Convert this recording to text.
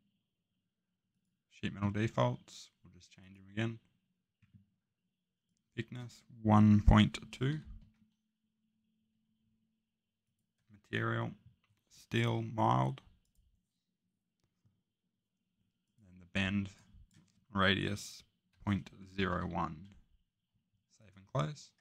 Sheet metal defaults, we'll just change them again. Thickness 1.2. Material steel mild. Then the bend radius 0.01. Save and close.